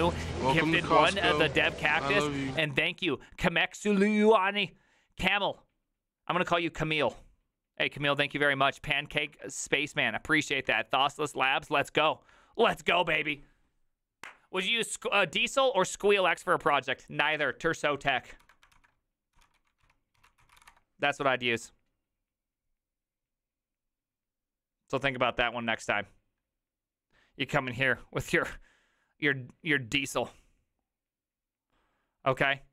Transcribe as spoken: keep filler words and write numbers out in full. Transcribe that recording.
Welcome gifted one of the Dev Cactus, and thank you, Kamexuluani Camel. I'm gonna call you Camille. Hey, Camille, thank you very much. Pancake Spaceman, appreciate that. Thossless Labs, let's go. Let's go, baby. Would you use uh, Diesel or SquealX for a project? Neither. Terso Tech. That's what I'd use. So think about that one next time. You come in here with your your your Diesel. Okay?